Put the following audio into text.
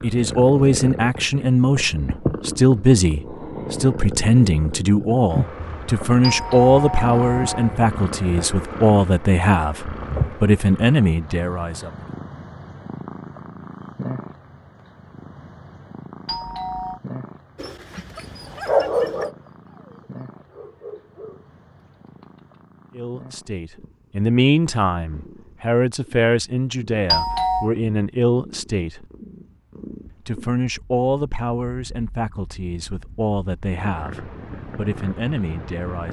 It is always in action and motion, still busy, still pretending to do all, to furnish all the powers and faculties with all that they have. But if an enemy dare rise up... Ill state. In the meantime, Herod's affairs in Judea were in an ill state, to furnish all the powers and faculties with all that they have. But if an enemy dare rise